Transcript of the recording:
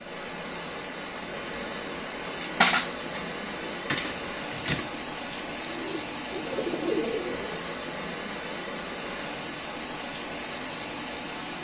(no speech)